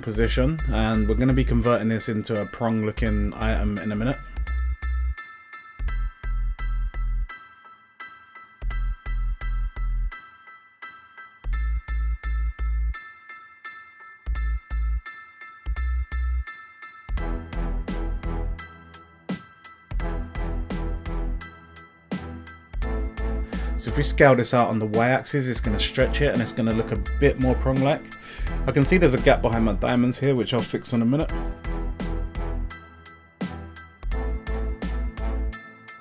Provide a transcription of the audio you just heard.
position, and we're going to be converting this into a prong looking item in a minute. So if we scale this out on the y-axis, it's going to stretch it and it's going to look a bit more prong-like. I can see there's a gap behind my diamonds here, which I'll fix in a minute.